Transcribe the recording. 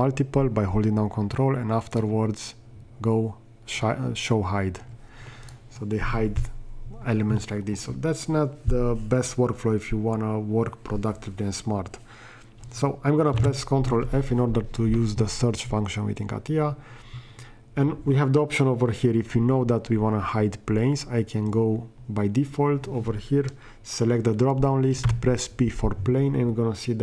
multiple by holding down Control, and afterwards go show hide. So they hide elements like this. So that's not the best workflow if you want to work productively and smart. So I'm gonna press Ctrl F in order to use the search function within CATIA. And we have the option over here, if you know that we want to hide planes, I can go by default over here, select the drop down list, press P for plane, and we're gonna see that